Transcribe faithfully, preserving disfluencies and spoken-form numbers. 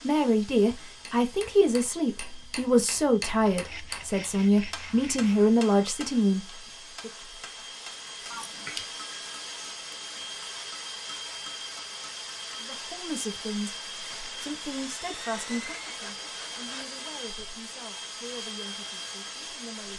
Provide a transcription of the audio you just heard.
Mary, dear, I think he is asleep. He was so tired, said Sonia, meeting her in the large sitting room. The wholeness of things, something steadfast and practical, and he was aware of it himself. Here are the young people, in the